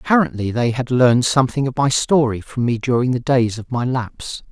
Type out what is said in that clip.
Apparently they had learned something of my story from me during the days of my lapse.